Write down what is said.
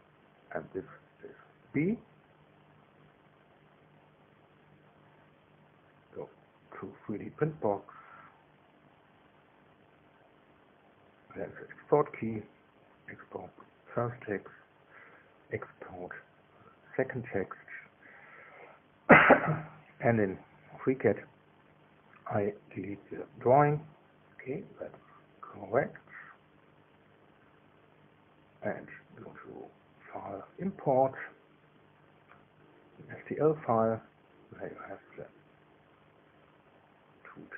and this is B. Go to 3D print box. There's the export key. Export first text. Export second text. And in FreeCAD I delete the drawing. Okay, that's correct. And go to File, Import, STL file. There you have the